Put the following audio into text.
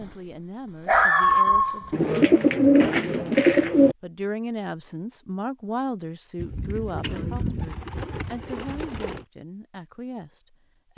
Simply enamored of the heiress of But during an absence, Mark Wilder's suit grew up and prospered, and Sir Harry Blackton acquiesced.